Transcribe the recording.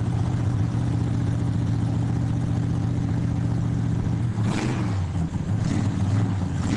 (no speech)